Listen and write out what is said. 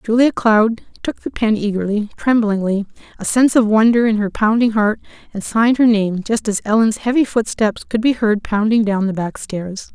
Julia Cloud took the pen eagerly, tremblingly, a sense of wonder in her pounding heart, and signed her name just as Ellen's heavy footsteps could be heard pounding down the back stairs.